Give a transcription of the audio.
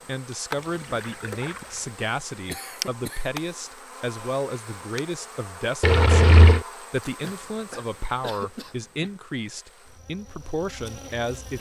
and discovered by the innate sagacity of the pettiest as well as the greatest of despots, that the influence of a power is increased in proportion as its